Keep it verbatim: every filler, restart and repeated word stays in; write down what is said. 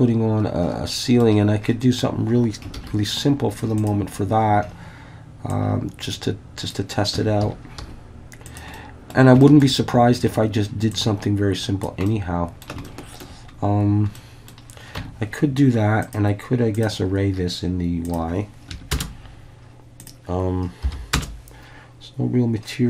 putting on a ceiling, and I could do something really really simple for the moment for that, um, just to just to test it out. And I wouldn't be surprised if I just did something very simple anyhow. Um, I could do that, and I could, I guess, array this in the U I. Um, there's no real material